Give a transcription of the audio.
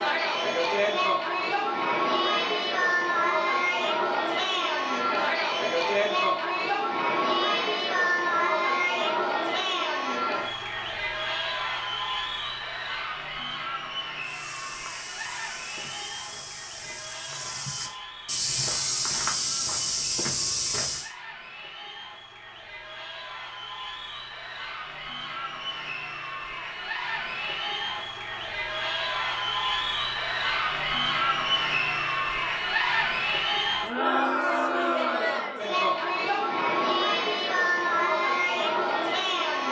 (no speech)